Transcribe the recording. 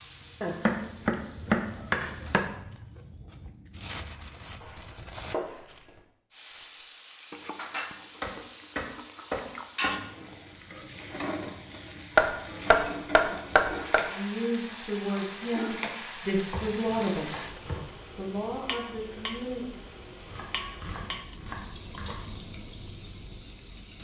Yeah. Use the word him. This was laudable. The law of the community.